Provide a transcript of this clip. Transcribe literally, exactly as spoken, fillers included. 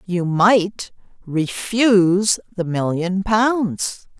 You might refuse the million pounds.